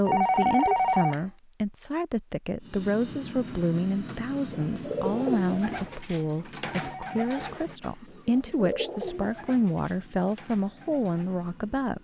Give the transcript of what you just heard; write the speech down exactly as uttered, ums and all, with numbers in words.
It was the end of summer. Inside the thicket the roses were blooming in thousands all around a pool as clear as crystal, into which the sparkling water fell from a hole in the rock above.